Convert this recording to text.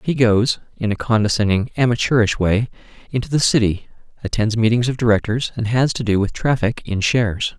He goes, in a condescending, amateurish way, into the city, attends meetings of directors, and has to do with traffic in shares.